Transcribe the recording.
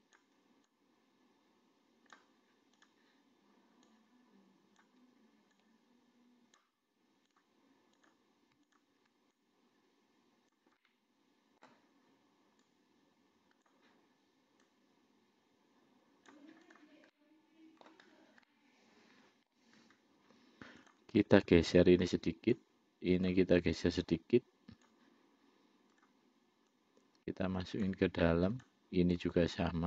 Kita geser ini sedikit, ini kita geser sedikit. Kita masukin ke dalam, ini juga sama.